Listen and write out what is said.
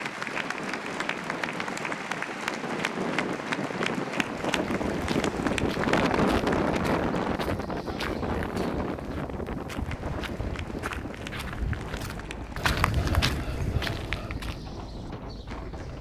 (no speech)